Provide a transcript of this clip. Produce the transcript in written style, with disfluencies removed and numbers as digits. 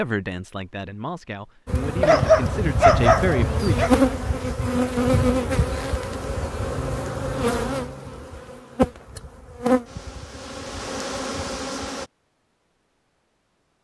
ever danced like that in Moscow would even have considered such a very freak.